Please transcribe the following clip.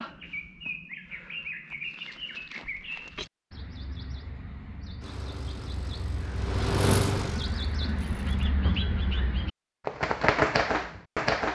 (no speech)